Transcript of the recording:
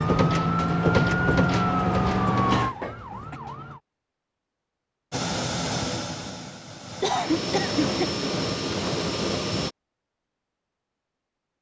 (no speech)